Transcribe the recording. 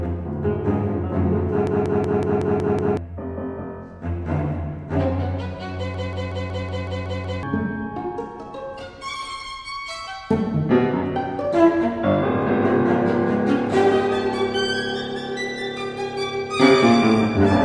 (no speech)